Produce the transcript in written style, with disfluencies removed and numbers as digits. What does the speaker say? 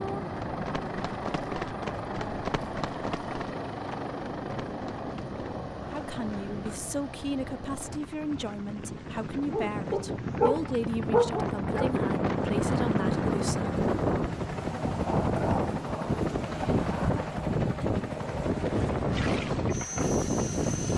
How can you, with so keen a capacity for enjoyment, how can you bear it? The old lady reached out a comforting hand and placed it on that of Lucy.